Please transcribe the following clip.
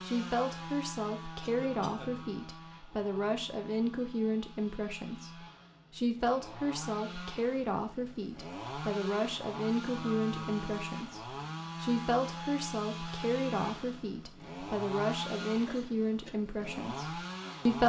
She felt herself carried off her feet by the rush of incoherent impressions. She felt herself carried off her feet by the rush of incoherent impressions. She felt herself carried off her feet by the rush of incoherent impressions. She felt